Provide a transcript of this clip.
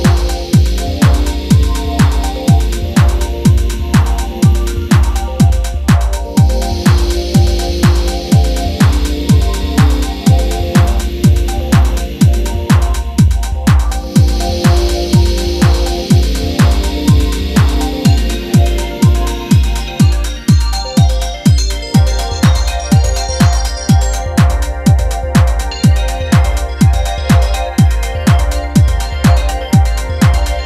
(no speech)